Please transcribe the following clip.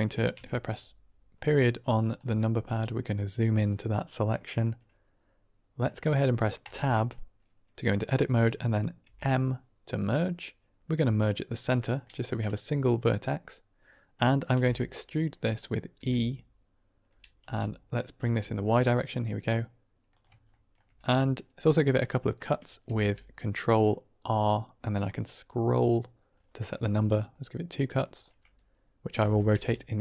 if I press period on the number pad, we're going to zoom into that selection. Let's go ahead and press tab to go into edit mode and then M to merge. We're going to merge at the center just so we have a single vertex. And I'm going to extrude this with E. And let's bring this in the Y direction. Here we go. And let's also give it a couple of cuts with Control R, and then I can scroll to set the number. Let's give it 2 cuts, which I will rotate in